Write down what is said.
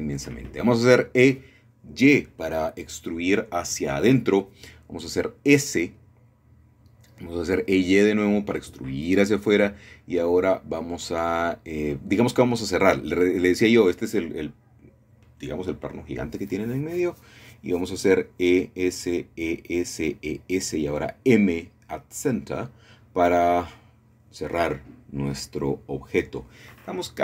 inmensamente. Vamos a hacer EY para extruir hacia adentro. Vamos a hacer S. Vamos a hacer EY de nuevo para extruir hacia afuera. Y ahora vamos a, digamos que vamos a cerrar. Le decía yo, este es digamos el perno gigante que tiene en el medio. Y vamos a hacer ES, ES, ES y ahora M at center para cerrar nuestro objeto. Estamos